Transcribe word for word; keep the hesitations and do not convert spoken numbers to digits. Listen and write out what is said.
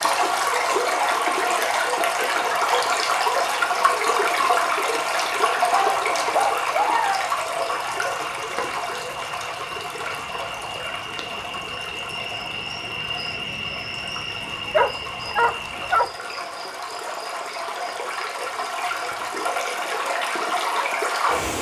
(no speech)